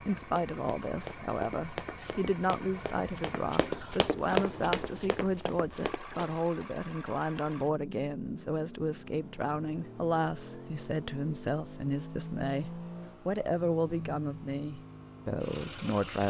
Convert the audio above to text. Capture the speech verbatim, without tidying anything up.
In spite of all this, however, he did not lose sight of his rock, but swam as fast as he could towards it, got hold of it, and climbed on board again so as to escape drowning. "Alas!" he said to himself in his dismay, "whatever will become of me? Jove, nor trout